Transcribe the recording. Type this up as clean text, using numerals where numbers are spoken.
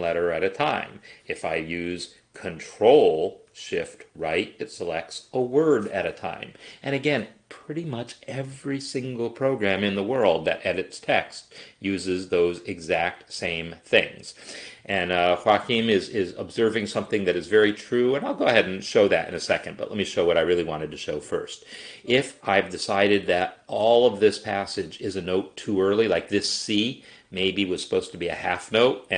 letter at a time. If I use Control-Shift-Right, it selects a word at a time. And again, pretty much every single program in the world that edits text uses those exact same things. And Joachim is observing something that is very true, and I'll go ahead and show that in a second, but let me show what I really wanted to show first. If I've decided that all of this passage is a note too early, like this C maybe was supposed to be a half note, and